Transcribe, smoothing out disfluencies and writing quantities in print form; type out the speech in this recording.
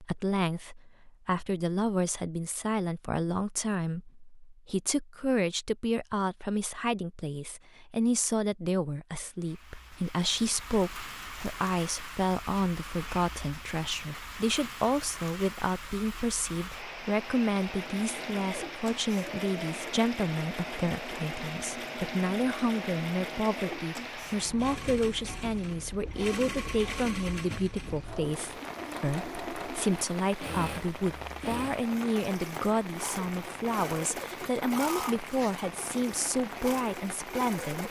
At length, after the lovers had been silent for a long time, he took courage to peer out from his hiding place, and he saw that they were asleep. And as she spoke, her eyes fell on the forgotten treasure. They should also, without being perceived, recommend to these less fortunate ladies gentlemen of their acquaintance. But neither hunger nor poverty nor small ferocious enemies were able to take from him the beautiful face. Earth seemed to light up the wood far and near, and the gaudy summer flowers that a moment before had seemed so bright and splendid